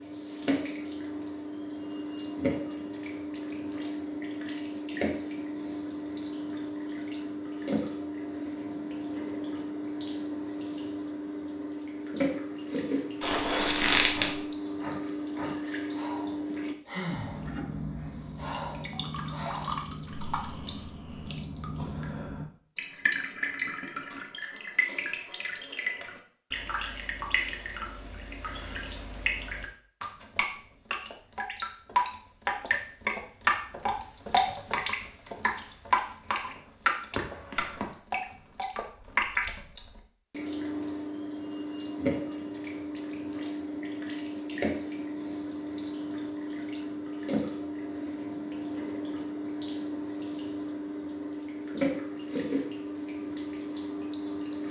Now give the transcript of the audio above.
(no speech)